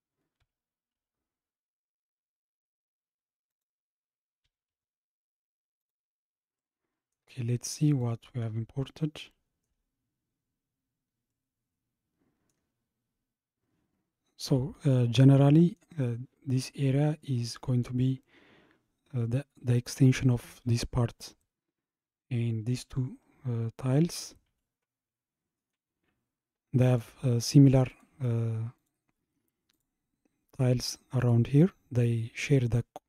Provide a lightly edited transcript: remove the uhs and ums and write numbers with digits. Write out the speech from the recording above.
Okay, let's see what we have imported. So generally this area is going to be the extension of this part and these two tiles. They have similar tiles around here. They share the